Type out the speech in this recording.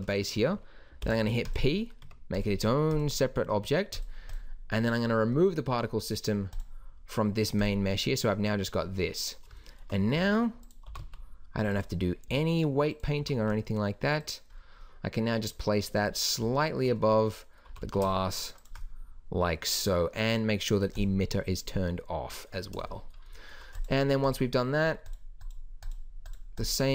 base here. Then I'm going to hit P, make it its own separate object. And then I'm going to remove the particle system from this main mesh here. So I've now just got this. And now I don't have to do any weight painting or anything like that. I can now just place that slightly above the glass like so, and make sure that emitter is turned off as well. And then once we've done that, the same